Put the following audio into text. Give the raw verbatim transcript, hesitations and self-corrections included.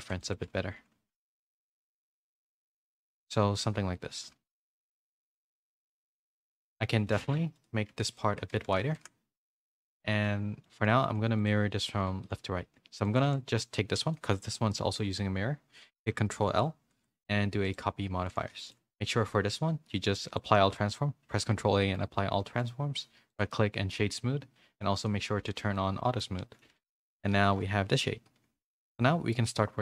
reference a bit better. So something like this. I can definitely make this part a bit wider. And for now, I'm going to mirror this from left to right. So I'm going to just take this one, because this one's also using a mirror. Hit control L and do a copy modifiers. Make sure for this one, you just apply all transform, press control A and apply all transforms, right click and shade smooth, and also make sure to turn on auto smooth. And now we have this shade. So now we can start working.